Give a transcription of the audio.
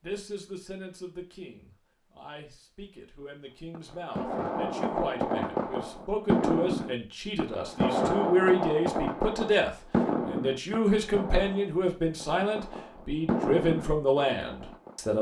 This is the sentence of the king. I speak it, who am the king's mouth. That you, white man, who have spoken to us and cheated us these 2 weary days, be put to death, and that you, his companion, who have been silent, be driven from the land.